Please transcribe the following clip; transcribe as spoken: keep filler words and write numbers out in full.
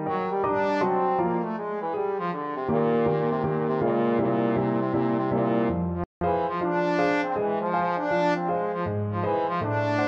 (no speech)